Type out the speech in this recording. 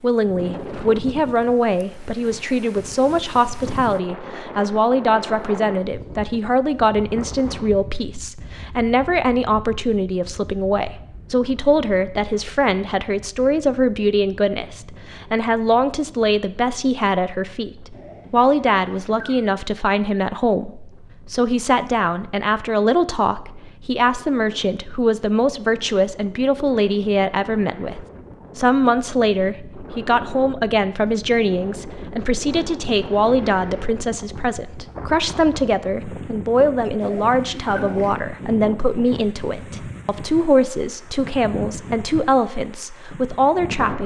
Willingly would he have run away, but he was treated with so much hospitality as Wally Dodd's representative that he hardly got an instant's real peace, and never any opportunity of slipping away. So he told her that his friend had heard stories of her beauty and goodness, and had longed to lay the best he had at her feet. Wally Dad was lucky enough to find him at home. So he sat down, and after a little talk, he asked the merchant who was the most virtuous and beautiful lady he had ever met with. Some months later, he got home again from his journeyings and proceeded to take Wally Dodd the princess's present, crush them together, and boil them in a large tub of water, and then put meat into it. Of 2 horses, 2 camels, and 2 elephants, with all their trappings,